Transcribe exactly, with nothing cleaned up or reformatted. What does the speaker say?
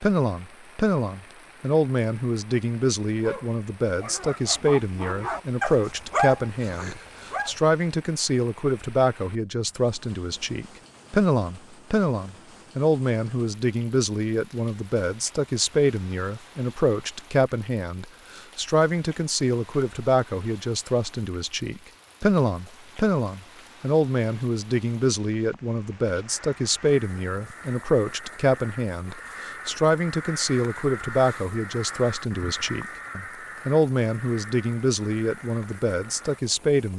Penelon! Penelon! An old man who was digging busily at one of the beds stuck his spade in the earth and approached, cap in hand, striving to conceal a quid of tobacco he had just thrust into his cheek. Penelon! Penelon! An old man who was digging busily at one of the beds stuck his spade in the earth and approached, cap in hand, striving to conceal a quid of tobacco he had just thrust into his cheek. Penelon! Penelon! An old man who was digging busily at one of the beds stuck his spade in the earth and approached, cap in hand, striving to conceal a quid of tobacco he had just thrust into his cheek. An old man who was digging busily at one of the beds stuck his spade in